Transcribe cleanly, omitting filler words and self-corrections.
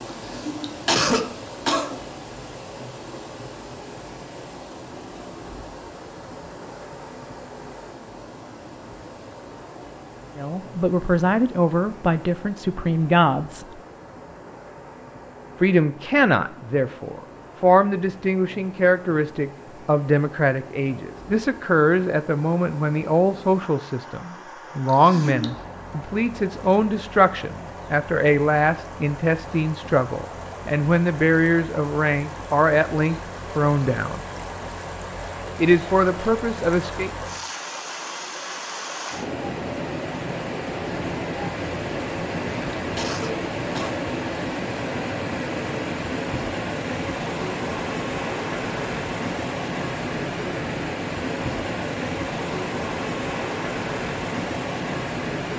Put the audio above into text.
but were presided over by different supreme gods. Freedom cannot, therefore, form the distinguishing characteristic of democratic ages. This occurs at the moment when the old social system, long menaced, completes its own destruction after a last intestine struggle, and when the barriers of rank are at length thrown down. It is for the purpose of escape.